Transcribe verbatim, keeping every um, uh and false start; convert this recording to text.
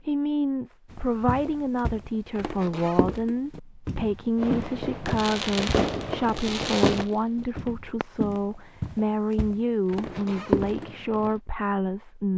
He means providing another teacher for Walden, taking you to Chicago, shopping for a wonderful trousseau, marrying you in his Lakeshore Palace.